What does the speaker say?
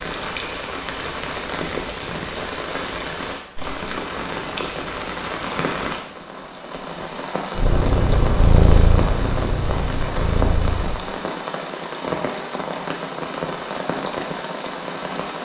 (no speech)